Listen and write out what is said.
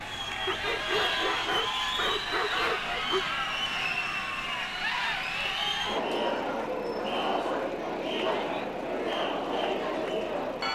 (no speech)